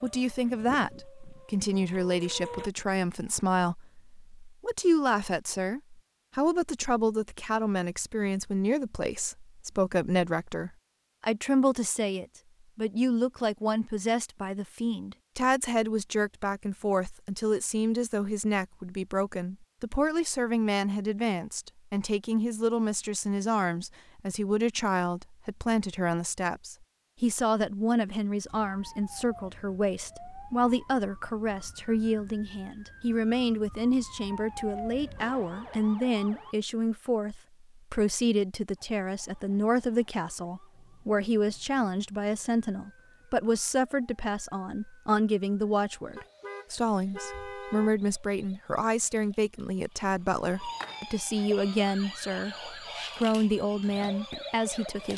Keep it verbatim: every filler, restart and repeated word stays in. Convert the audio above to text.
"What do you think of that?" continued her ladyship with a triumphant smile. "What do you laugh at, sir?" "How about the trouble that the cattlemen experience when near the place?" spoke up Ned Rector. "I tremble to say it, but you look like one possessed by the fiend." Tad's head was jerked back and forth until it seemed as though his neck would be broken. The portly serving man had advanced, and taking his little mistress in his arms, as he would a child, had planted her on the steps. He saw that one of Henry's arms encircled her waist, while the other caressed her yielding hand. He remained within his chamber to a late hour, and then, issuing forth, proceeded to the terrace at the north of the castle, where he was challenged by a sentinel, but was suffered to pass on, on giving the watchword. "Stallings," murmured Miss Brayton, her eyes staring vacantly at Tad Butler. "To see you again, sir," groaned the old man, as he took his